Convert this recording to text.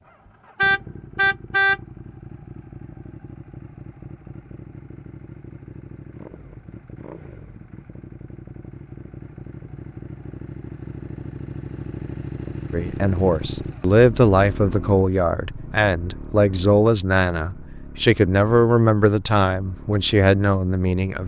And horse lived the life of the coal yard, and, like Zola's Nana, she could never remember the time when she had known the meaning of